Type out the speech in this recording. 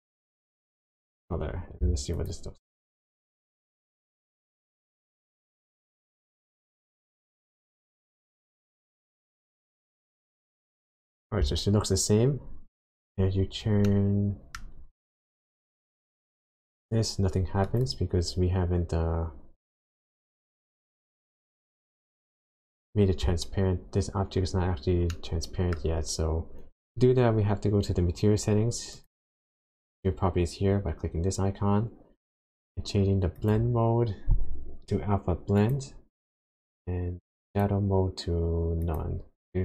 Oh, there. Let's see what this does. Alright, so she looks the same. And you turn this, nothing happens because we haven't made it transparent. This object is not actually transparent yet, so to do that we have to go to the material settings, your properties here by clicking this icon and changing the blend mode to alpha blend and shadow mode to none.